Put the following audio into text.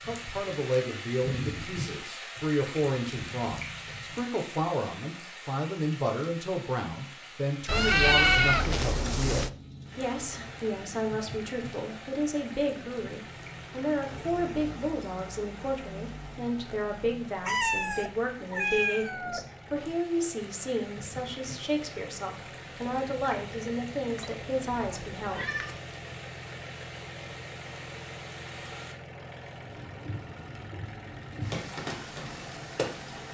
Cut part of a leg of veal into pieces, 3 or 4 inches long. Sprinkle flour on them, fry them in butter until brown, then turn in water enough to cover the veal. Yes, I must be truthful. It is a big brewery. And there are 4 big bulldogs in the courtyard, and there are big vats and big workmen and big aprons. For here we see scenes such as Shakespeare saw, and our delight is in the things that his eyes beheld.